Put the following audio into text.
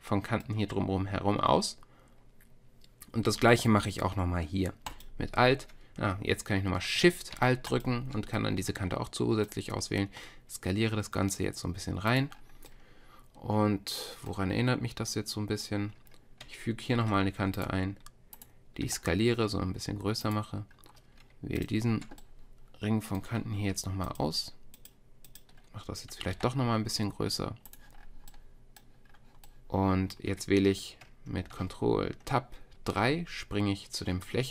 von Kanten hier drumherum herum aus. Und das gleiche mache ich auch nochmal hier mit Alt. Jetzt kann ich nochmal Shift Alt drücken und kann dann diese Kante auch zusätzlich auswählen. Skaliere das Ganze jetzt so ein bisschen rein. Und woran erinnert mich das jetzt so ein bisschen? Ich füge hier nochmal eine Kante ein, die ich skaliere, so ein bisschen größer mache. Wähle diesen Ring von Kanten hier jetzt nochmal aus. Mache das jetzt vielleicht doch nochmal ein bisschen größer. Und jetzt wähle ich mit Ctrl Tab 3, springe ich zu dem